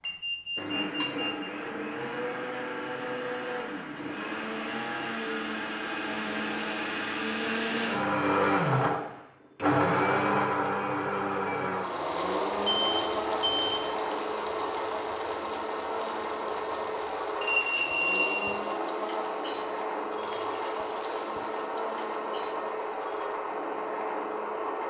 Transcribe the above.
(no speech)